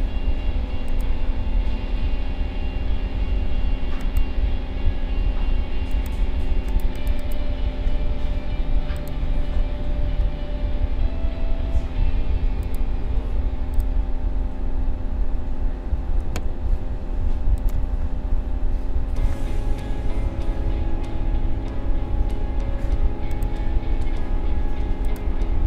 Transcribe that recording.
(no speech)